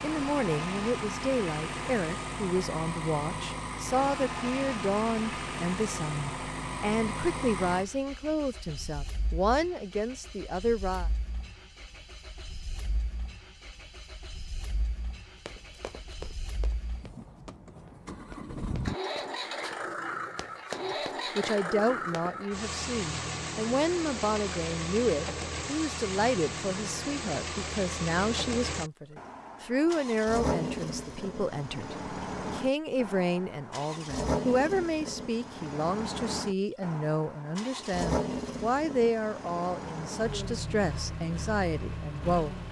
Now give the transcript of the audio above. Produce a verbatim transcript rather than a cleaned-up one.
In the morning, when it was daylight, Eric, who was on the watch, saw the clear dawn and the sun, and quickly rising, clothed himself. One against the other rise. Which I doubt not you have seen. And when Mabinogion knew it, he was delighted for his sweetheart, because now she was comforted. Through a narrow entrance the people entered, King Yvain and all the rest. Whoever may speak, he longs to see and know and understand why they are all in such distress, anxiety, and woe.